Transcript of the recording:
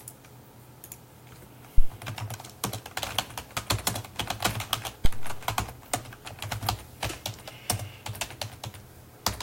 (no speech)